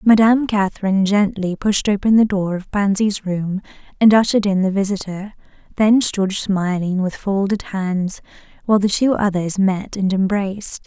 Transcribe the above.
Madame Catherine gently pushed open the door of Pansy's room and ushered in the visitor, then stood smiling with folded hands, while the two others met and embraced.